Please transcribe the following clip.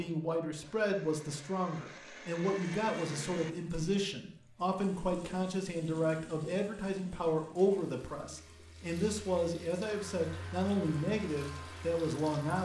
The wider spread was the stronger, and what you got was a sort of imposition, often quite conscious and direct, of advertising power over the press. And this was, as I have said, not only negative, that was long